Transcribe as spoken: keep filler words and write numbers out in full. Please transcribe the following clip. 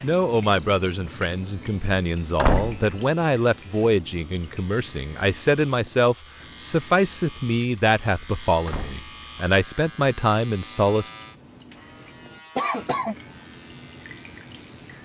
Know, O my brothers and friends and companions all, that when I left voyaging and commercing, I said in myself, Sufficeth me that hath befallen me, and I spent my time in solace